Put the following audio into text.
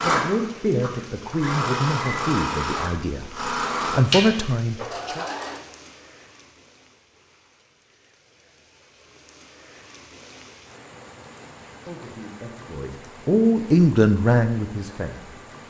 There was fear that the Queen would not approve of the idea, and for a time all England rang with his fame.